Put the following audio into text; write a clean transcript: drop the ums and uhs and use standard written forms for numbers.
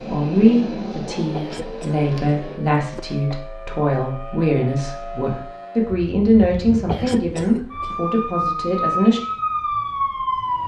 Ennui, fatigue, labour, lassitude, toil, weariness, work. Degree in denoting something given or deposited as an